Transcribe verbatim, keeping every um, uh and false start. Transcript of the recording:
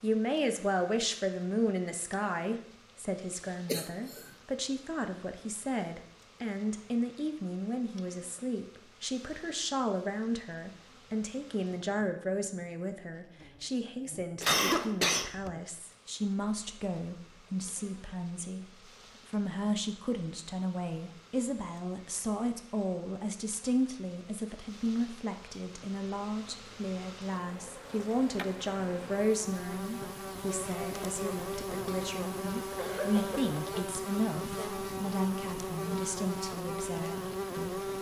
"You may as well wish for the moon in the sky," said his grandmother, but she thought of what he said, and in the evening when he was asleep, she put her shawl around her, and taking the jar of rosemary with her, she hastened to the king's palace. She must go and see Pansy. From her she couldn't turn away. Isabel saw it all as distinctly as if it had been reflected in a large, clear glass. "He wanted a jar of rosemary," he said as he looked at the glittering heap. "We think it's enough," Madame Catherine distinctly observed.